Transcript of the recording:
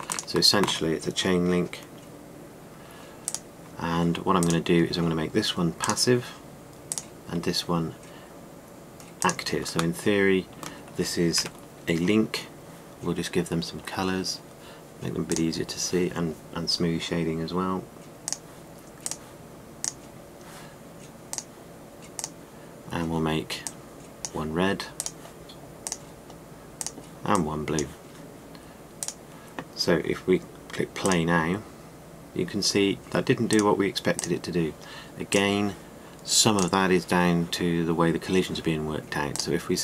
So essentially it's a chain link, and what I'm going to do is I'm going to make this one passive and this one active. So in theory this is a link. We'll just give them some colours, make them a bit easier to see, and smooth shading as well. And we'll make one red and one blue. So if we click play now, you can see that didn't do what we expected it to do. Again, some of that is down to the way the collisions are being worked out. So if we